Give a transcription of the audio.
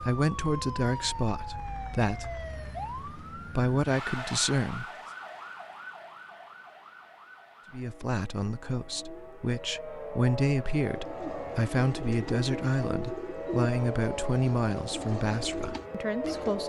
I went towards a dark spot that, by what I could discern, to be a flat on the coast, which, when day appeared, I found to be a desert island lying about 20 miles from Basra. Entrance close